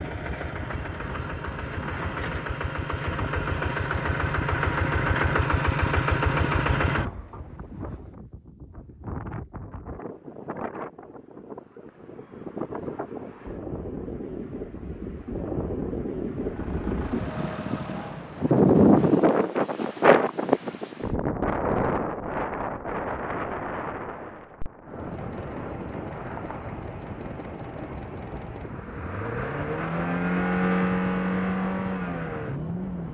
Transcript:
(no speech)